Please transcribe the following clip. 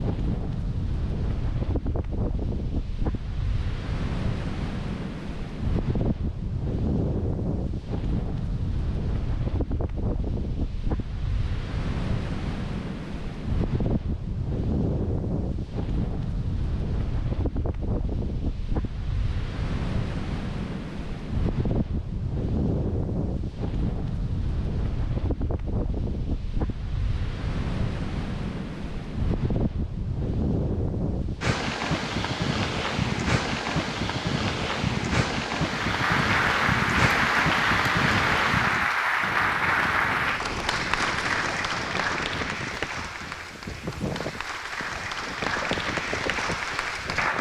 (no speech)